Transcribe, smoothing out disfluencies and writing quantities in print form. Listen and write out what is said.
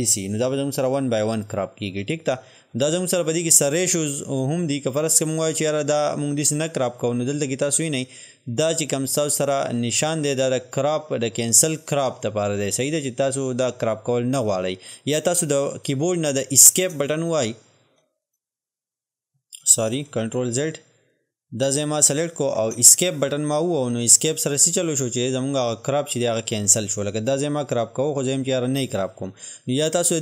سی نو دا به زموږ سره 1 by 1 کراپ کیږي ټیک ته دا زموږ سره په دې کې سر ریشوز هم دي که فرض که موږ وایو چې یاره دا موږ داسې نه کراپ کوو نو دلته کې تاسو وینئ دا چې کوم ستاسو سره نشان دی دا د کراپ د کینسل کراپ دپاره دی صحیح ده چې تاسو دا کراپ کول نه غواړئ یا تاسو د کیبورډ نه د اسکیپ بټن ووایئ سوري کنټرول زیډ دا ځای ما سلیکټ کو او اسکیپ بټن ما ووهو نو اسکیپ سره څه چلو شو چې زموږ هغه کراپ چې دی هغه کینسل شو لکه دا ځای ما کراپ کوو خو زه یم چې یاره نه یې کراپ کوم نو یا تاسو